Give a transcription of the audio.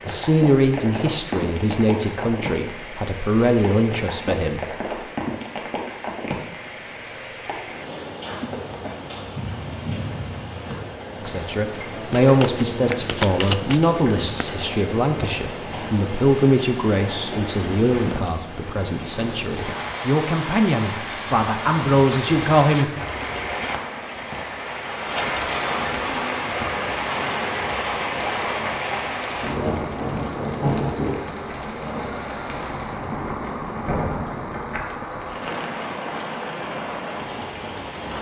The scenery and history of his native country had a perennial interest for him. Etc. may almost be said to form a novelist's history of Lancashire, from the Pilgrimage of Grace until the early part of the present century. Your companion, Father Ambrose as you call him,